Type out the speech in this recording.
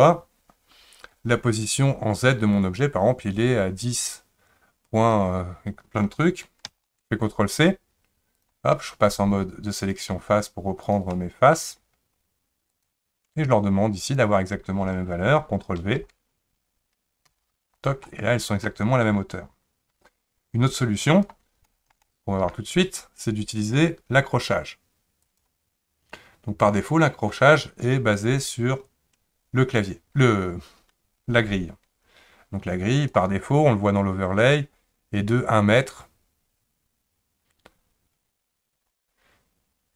pas. La position en Z de mon objet, par exemple, il est à 10 points, plein de trucs. Je fais CTRL-C. Hop, je passe en mode de sélection face pour reprendre mes faces. Et je leur demande ici d'avoir exactement la même valeur. CTRL-V. Toc, et là, elles sont exactement à la même hauteur. Une autre solution, on va voir tout de suite, c'est d'utiliser l'accrochage. Donc par défaut, l'accrochage est basé sur le clavier, la grille. Donc la grille, par défaut, on le voit dans l'overlay, est de 1 mètre.